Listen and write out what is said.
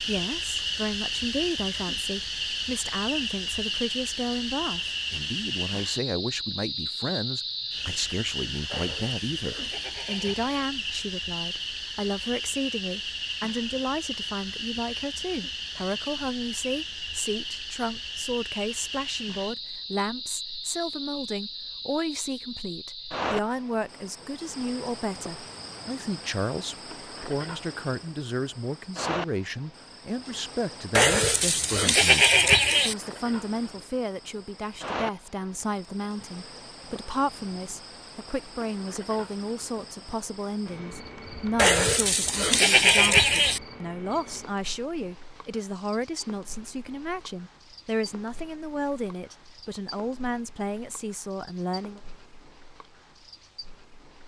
Yes, very much indeed, I fancy. Mr. Allen thinks her the prettiest girl in Bath. Indeed, when I say I wish we might be friends, I scarcely mean quite that either. Indeed I am, she replied. I love her exceedingly, and am delighted to find that you like her too. Curricle hung, you see, seat, trunk, sword case, splashing board, lamps, silver moulding, all you see complete. The ironwork as good as new or better. I think, Charles, poor Mr. Carton deserves more consideration and respect than I expressed for him. There was the fundamental fear that she would be dashed to death down the side of the mountain. But apart from this, her quick brain was evolving all sorts of possible endings, none short of absolute disaster. No loss, I assure you. It is the horridest nonsense you can imagine. There is nothing in the world in it but an old man's playing at seesaw and learning.